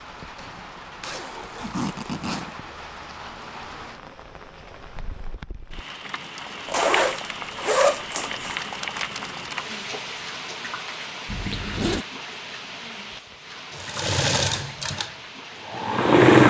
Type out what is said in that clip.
(no speech)